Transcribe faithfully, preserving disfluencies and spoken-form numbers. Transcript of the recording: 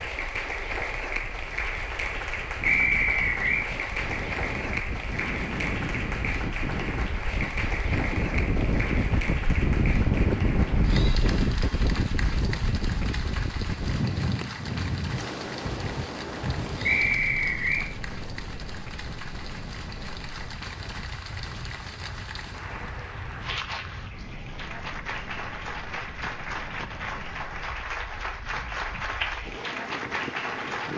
(no speech)